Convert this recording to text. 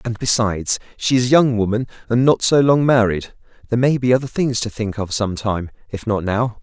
And besides, she's a young woman and not so long married. There may be other things to think of sometime, if not now.